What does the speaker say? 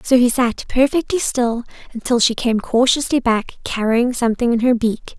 So he sat perfectly still until she came cautiously back, carrying something in her beak.